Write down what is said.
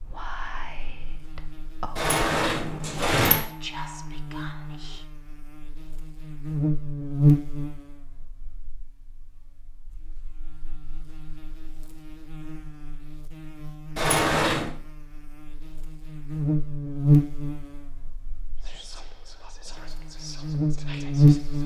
wide open, just begun.